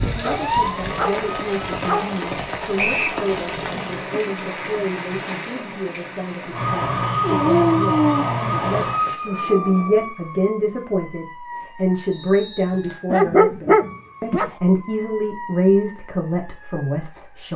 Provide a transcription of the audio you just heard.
Other kids got together towards the convenience, for much further, as old as the prairie Lucy did hear the sound of his feet. She should be yet again disappointed, and should break down before her husband, and easily raised Colette for West's shoulder.